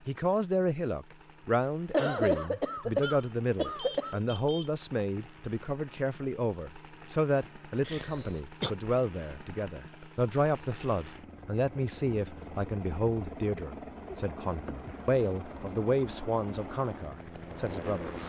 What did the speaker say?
He caused there a hillock, round and green, to be dug out of the middle, and the hole thus made to be covered carefully over, so that a little company could dwell there together. Now dry up the flood, and let me see if I can behold Deirdre, said Connachar. Wail of the wave swans of Connachar, said his brothers.